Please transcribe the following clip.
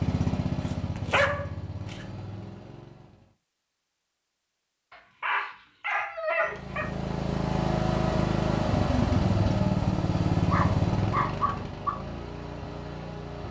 (no speech)